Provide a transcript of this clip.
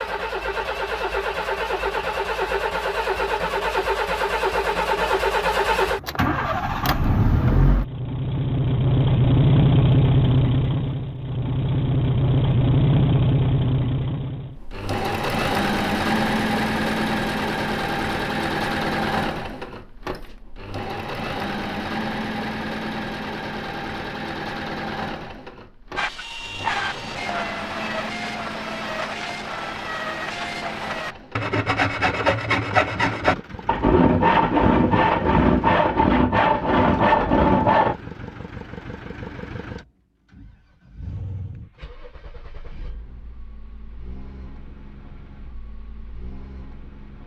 (no speech)